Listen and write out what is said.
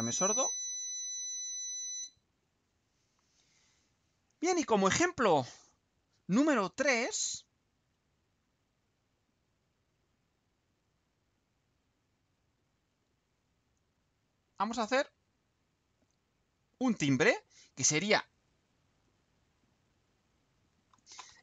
¿Me sordo? Bien, y como ejemplo número 3... vamos a hacer un timbre, que sería